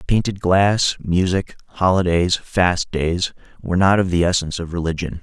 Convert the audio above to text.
Painted glass, music, holidays, fast days were not of the essence of religion.